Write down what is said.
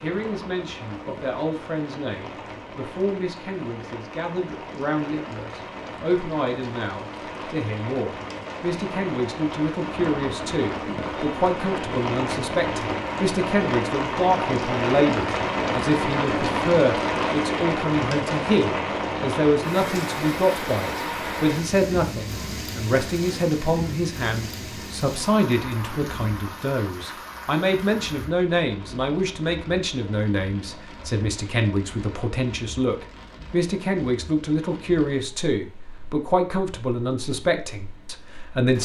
Hearing this mention of their old friend's name, the 4 Miss Kenwigses gathered round Nicholas, open-eyed and now, to hear more. Mr. Kenwigs looked a little curious too, but quite comfortable and unsuspecting. Mr. Kenwigs looked darkly upon the ladies, as if he would prefer its all coming home to him, as there was nothing to be got by it. But he said nothing, and resting his head upon his hand, subsided into a kind of doze. "I made mention of no names, and I wish to make mention of no names," said Mr. Kenwigs with a portentous look. Mr. Kenwigs looked a little curious too, but quite comfortable and unsuspecting, and then